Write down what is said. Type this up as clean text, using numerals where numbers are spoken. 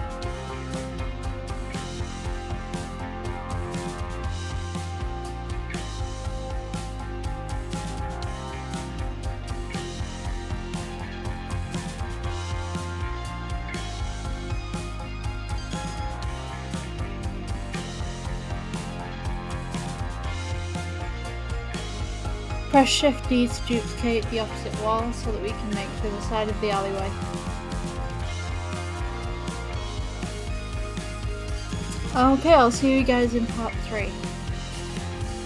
Press Shift D to duplicate the opposite wall so that we can make the other side of the alleyway. Okay, I'll see you guys in part 3.